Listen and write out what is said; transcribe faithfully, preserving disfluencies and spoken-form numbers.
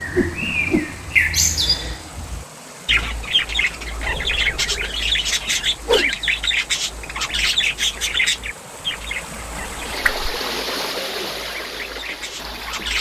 (no speech)